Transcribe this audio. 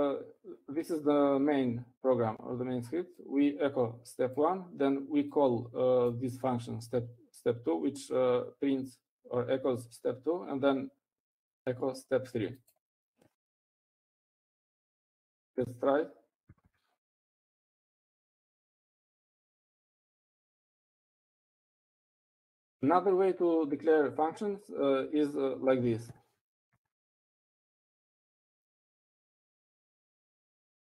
this is the main program or the main script. We echo step 1, then we call this function step 2, which prints or echoes step 2, and then echo step 3. Let's try. Another way to declare functions is like this.